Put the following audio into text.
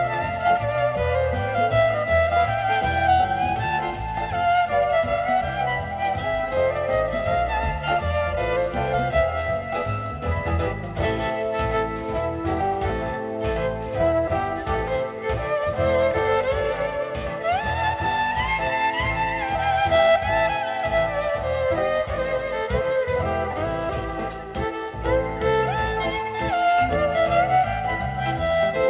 (no speech)